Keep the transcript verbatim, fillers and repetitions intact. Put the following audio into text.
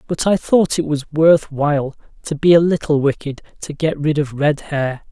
but I thought it was worthwhile to be a little wicked to get rid of red hair.